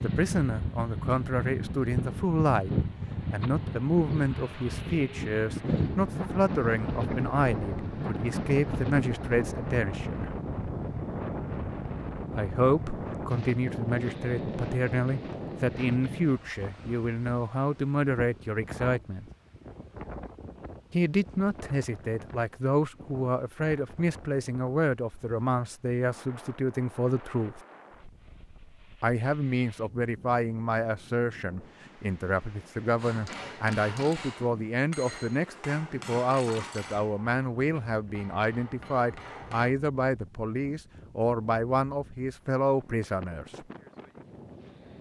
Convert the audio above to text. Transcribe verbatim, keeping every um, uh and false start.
The prisoner, on the contrary, stood in the full light, and not a movement of his features, not the fluttering of an eyelid, could escape the magistrate's attention. "I hope," continued the magistrate paternally, "that in future you will know how to moderate your excitement." He did not hesitate, like those who are afraid of misplacing a word of the romance they are substituting for the truth. "I have means of verifying my assertion," interrupted the governor, "and I hope before the end of the next twenty-four hours that our man will have been identified either by the police or by one of his fellow prisoners."